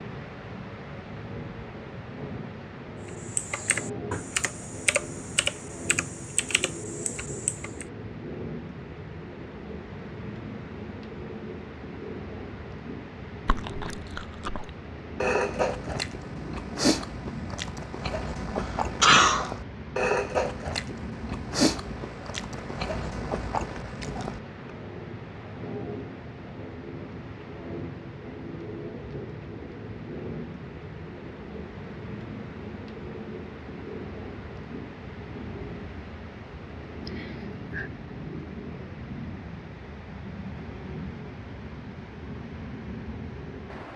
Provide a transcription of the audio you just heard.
(no speech)